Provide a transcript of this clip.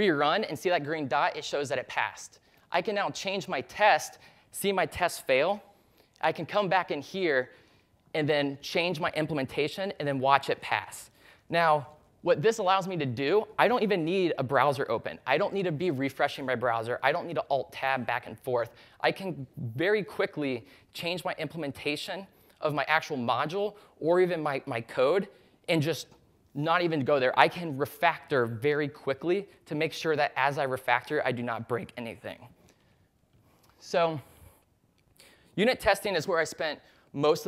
rerun and see that green dot, it shows that it passed. I can now change my test, see my test fail. I can come back in here and then change my implementation and then watch it pass. Now, what this allows me to do, I don't even need a browser open. I don't need to be refreshing my browser. I don't need to Alt-Tab back and forth. I can very quickly change my implementation of my actual module or even my code and just not even go there. I can refactor very quickly to make sure that as I refactor, I do not break anything. So unit testing is where I spent most of